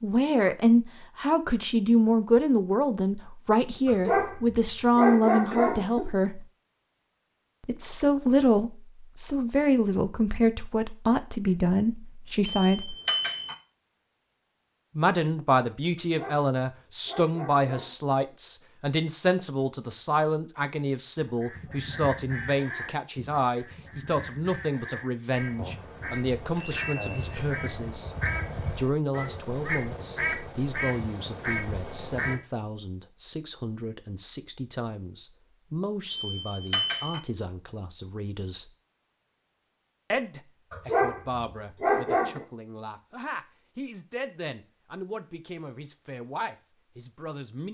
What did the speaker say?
Where and how could she do more good in the world than right here, with a strong, loving heart to help her? It's so little, so very little compared to what ought to be done, she sighed. Maddened by the beauty of Eleanor, stung by her slights, and insensible to the silent agony of Sybil, who sought in vain to catch his eye, he thought of nothing but of revenge and the accomplishment of his purposes. During the last 12 months, these volumes have been read 7,660 times, mostly by the artisan class of readers. Dead? Echoed Barbara, with a chuckling laugh. Aha! He is dead then! And what became of his fair wife, his brother's